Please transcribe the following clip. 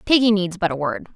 Piggy needs but a word.